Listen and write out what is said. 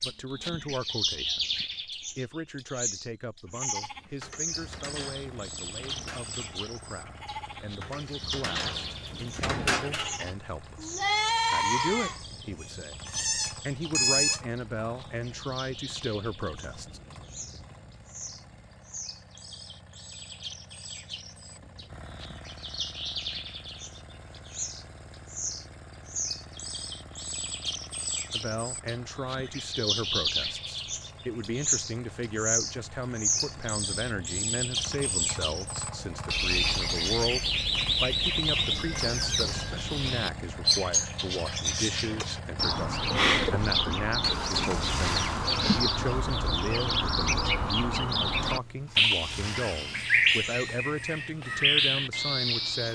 But to return to our quotation. If Richard tried to take up the bundle, his fingers fell away like the legs of the brittle crab, and the bundle collapsed, incapable and helpless. "How do you do it?" he would say. And he would write Annabelle and try to still her protests. It would be interesting to figure out just how many foot-pounds of energy men have saved themselves since the creation of the world by keeping up the pretense that a special knack is required for washing dishes and for dusting, and that the knack is focused on we have chosen to live with the most amusing of talking and walking dolls, without ever attempting to tear down the sign which says,